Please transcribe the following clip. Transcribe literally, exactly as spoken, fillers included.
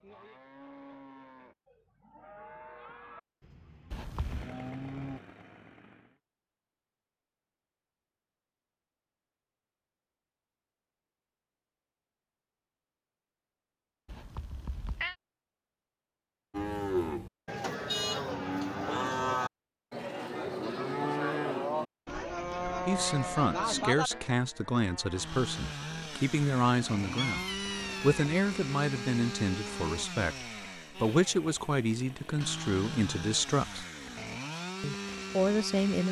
Beasts in front scarce cast a glance at his person, keeping their eyes on the ground, with an air that might have been intended for respect, but which it was quite easy to construe into distrust. Or the same image.